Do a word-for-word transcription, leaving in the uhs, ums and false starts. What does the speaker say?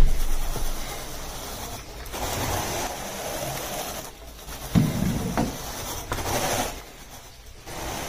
(no speech)